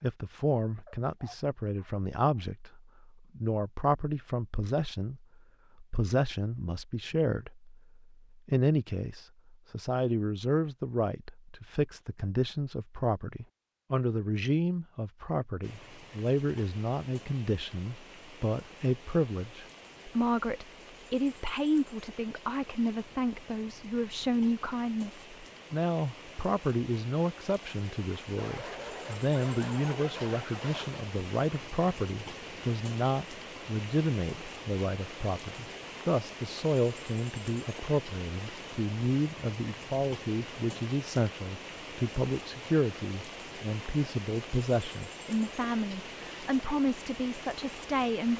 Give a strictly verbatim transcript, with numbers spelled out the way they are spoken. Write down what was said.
If the form cannot be separated from the object, nor property from possession, possession must be shared. In any case, society reserves the right to fix the conditions of property. Under the regime of property, labor is not a condition, but a privilege. Margaret, it is painful to think I can never thank those who have shown you kindness. Now, property is no exception to this rule. Then the universal recognition of the right of property does not legitimate the right of property. Thus, the soil came to be appropriated through need of the equality which is essential to public security and peaceable possession. In the family, and promised to be such a stay and